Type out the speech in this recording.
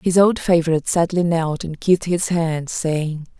His old favourite sat leaning out and kissed his hand, saying,